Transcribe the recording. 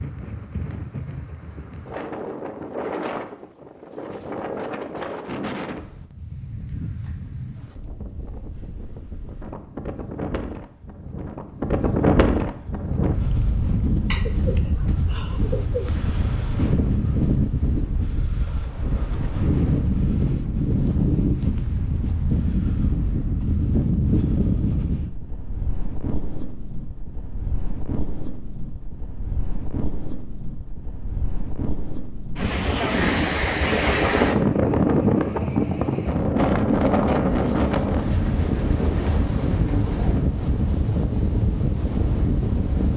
(no speech)